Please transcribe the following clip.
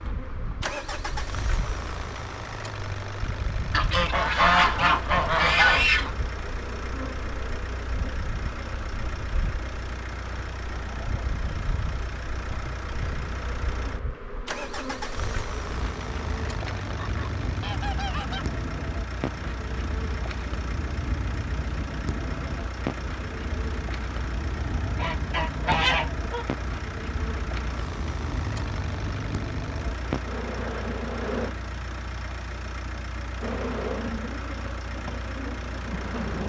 (no speech)